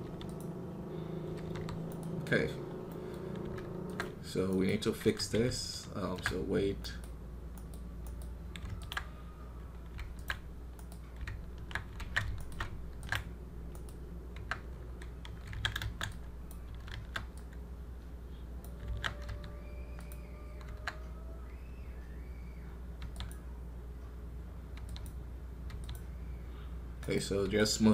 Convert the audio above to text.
Okay, so we need to fix this. So wait. Okay, so just move